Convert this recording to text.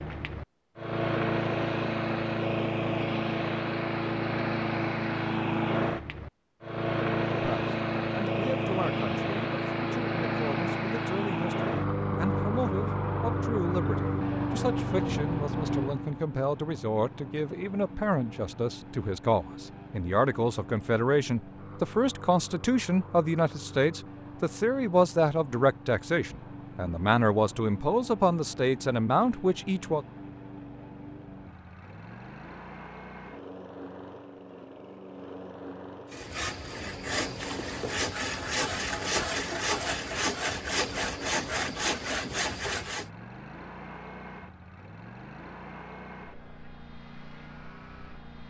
Thus, adhere to our country a future in accordance with its early history, and promotive of true liberty. To such fiction was Mr. Lincoln compelled to resort to give even apparent justice to his cause. In the Articles of Confederation, the first Constitution of the United States, the theory was that of direct taxation, and the manner was to impose upon the states an amount which each was